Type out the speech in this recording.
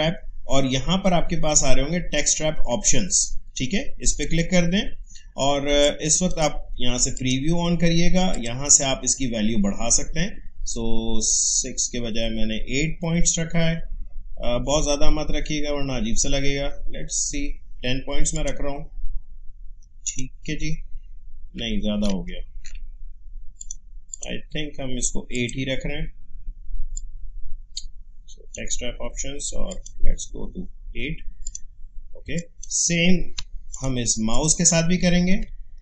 Rap और यहाँ पर आपके पास आ रहे होंगे टेक्स्ट रैप ऑप्शंस, ठीक है। इस पे क्लिक कर दें और इस वक्त आप यहाँ से प्रीव्यू ऑन करिएगा। यहाँ से आप इसकी वैल्यू बढ़ा सकते हैं। सो 6 के बजाय मैंने 8 पॉइंट्स रखा है। बहुत ज़्यादा मत रखिएगा वरना अजीब सा लगेगा। लेट्स सी 10 पॉइंट्स में रख रहा हूँ, ठीक है जी। नहीं, ज़्यादा हो गया। आई थिंक हम इसको 8 ही रख रहे हैं। सो टेक्स्ट रैप ऑप्शंस और let's go to 8। Okay, same हम इस माउस के साथ भी करेंगे।